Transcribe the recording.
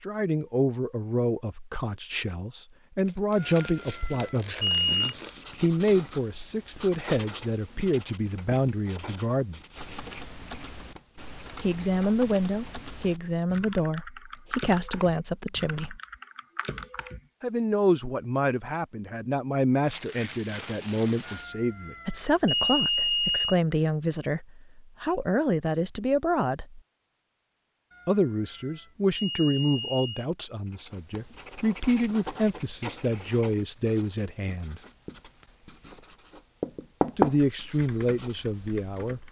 striding over a row of conch shells, and broad-jumping a plot of greens, he made for a 6-foot hedge that appeared to be the boundary of the garden. He examined the window, he examined the door, he cast a glance up the chimney. Heaven knows what might have happened had not my master entered at that moment and saved me. "At 7 o'clock, exclaimed the young visitor. "How early that is to be abroad." Other roosters, wishing to remove all doubts on the subject, repeated with emphasis that joyous day was at hand. To the extreme lateness of the hour,